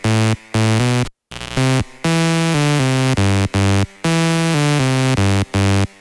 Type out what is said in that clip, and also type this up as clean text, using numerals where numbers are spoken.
(no speech)